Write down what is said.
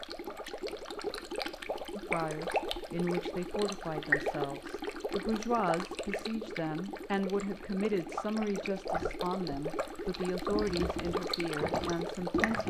fires, in which they fortified themselves. The bourgeois besieged them and would have committed summary justice on them, but the authorities interfered, and some 20